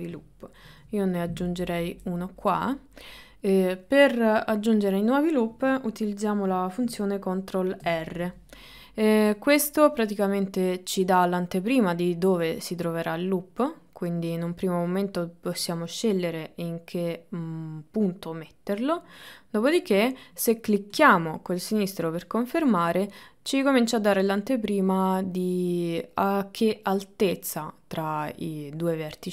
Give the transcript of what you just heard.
loop. Io ne aggiungerei uno qua. Per aggiungere i nuovi loop utilizziamo la funzione CTRL-R. Questo praticamente ci dà l'anteprima di dove si troverà il loop, quindi in un primo momento possiamo scegliere in che punto metterlo, dopodiché se clicchiamo col sinistro per confermare ci comincia a dare l'anteprima di a che altezza tra i due vertici